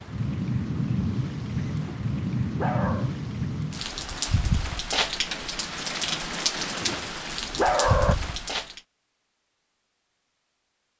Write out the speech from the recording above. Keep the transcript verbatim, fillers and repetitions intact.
(no speech)